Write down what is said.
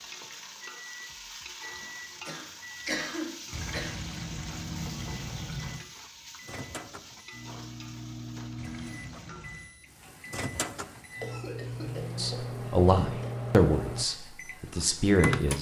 A lie. In other words, that the spirit is